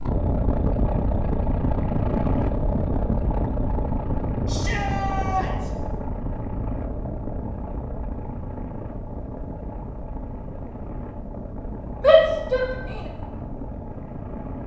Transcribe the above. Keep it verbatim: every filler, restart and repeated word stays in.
Shit! Mister Peanut!